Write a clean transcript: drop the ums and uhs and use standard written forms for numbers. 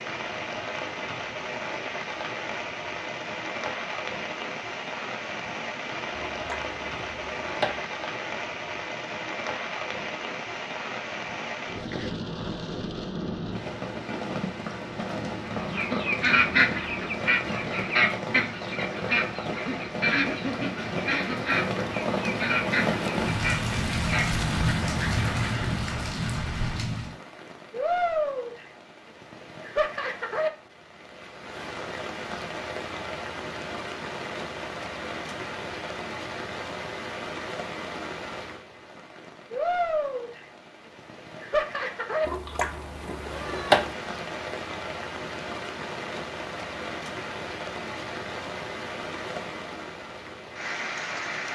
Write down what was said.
(no speech)